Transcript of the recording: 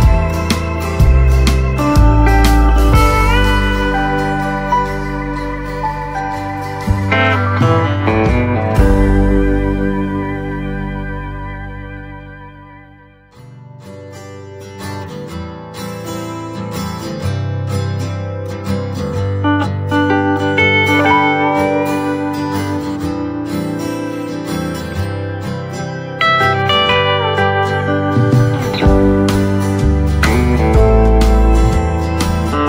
(no speech)